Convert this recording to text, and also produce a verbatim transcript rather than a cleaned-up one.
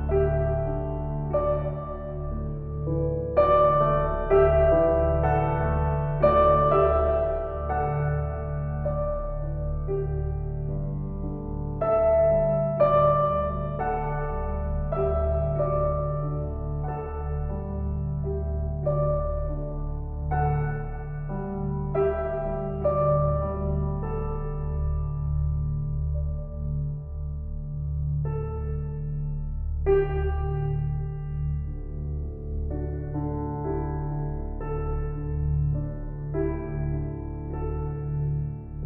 (no speech)